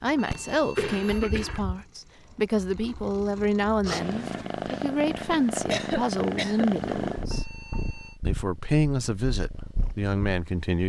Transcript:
I myself came into these parts because the people every now and then take a great fancy to puzzles and riddles. Before paying us a visit, the young man continued,